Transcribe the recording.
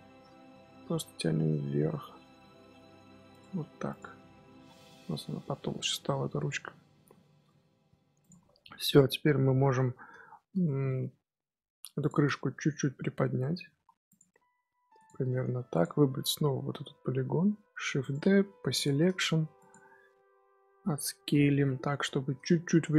Просто тянем вверх. Вот так. У нас она потолще стала, эта ручка. Все, теперь мы можем эту крышку чуть-чуть приподнять. Примерно так. Выбрать снова вот этот полигон. Shift-D, по Selection. Отскейлим так, чтобы чуть-чуть